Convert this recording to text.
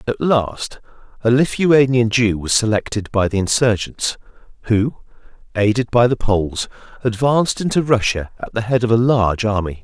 At last, a Lithuanian Jew was selected by the insurgents, who, aided by the Poles, advanced into Russia at the head of a large army.